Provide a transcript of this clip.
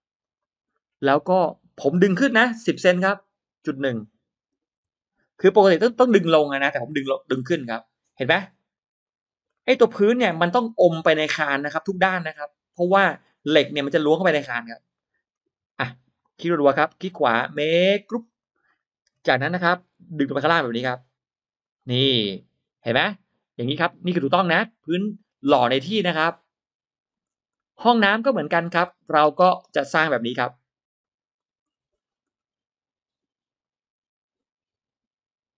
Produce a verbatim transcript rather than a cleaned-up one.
แล้วก็ผมดึงขึ้นนะสิบเซนครับจุดหนึ่งคือปกติต้องต้องดึงลงนะแต่ผมดึงดึงขึ้นครับเห็นไหมไอ้ตัวพื้นเนี่ยมันต้องอมไปในคานนะครับทุกด้านนะครับเพราะว่าเหล็กเนี่ยมันจะล้วงเข้าไปในคานครับอ่ะคลิกรัวๆครับคลิกขวาเมคกรุ๊ปจากนั้นนะครับดึงลงไปข้างล่างแบบนี้ครับนี่เห็นไหมอย่างนี้ครับนี่คือถูกต้องนะพื้นหล่อในที่นะครับห้องน้ำก็เหมือนกันครับเราก็จะสร้างแบบนี้ครับ